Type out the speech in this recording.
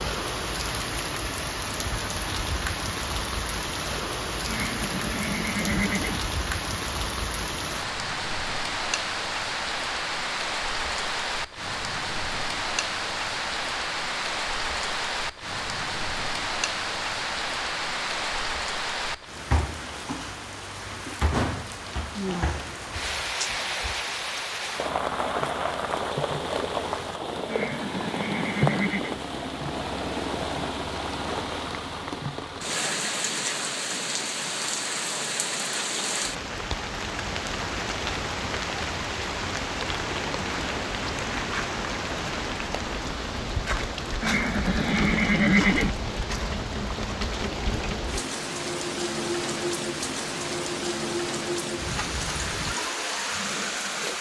(no speech)